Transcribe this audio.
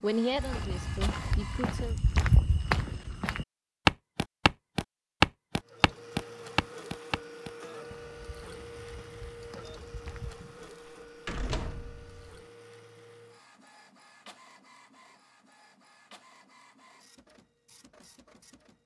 When he had a pistol, he puts her...